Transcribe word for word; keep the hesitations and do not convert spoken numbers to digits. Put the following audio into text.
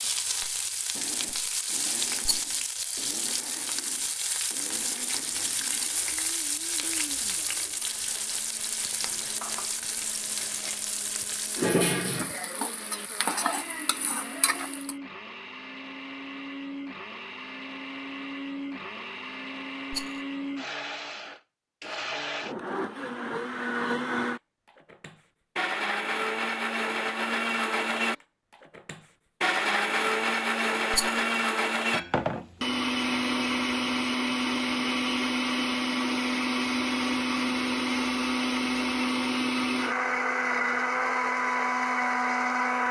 (no speech)